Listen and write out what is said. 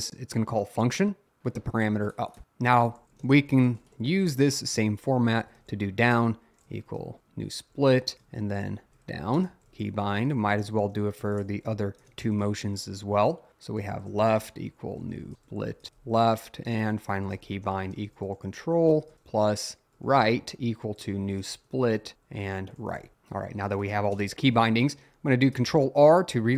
it's going to call a function with the parameter up. Now we can use this same format to do down equal new split and then down keybind. Might as well do it for the other two motions as well. So we have left equal new split left, and finally keybind equal control plus right equal to new split and right. All right, now that we have all these key bindings, I'm going to do Control R to